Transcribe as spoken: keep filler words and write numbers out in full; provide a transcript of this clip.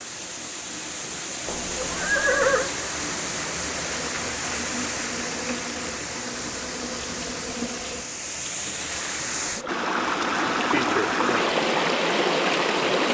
Interesting.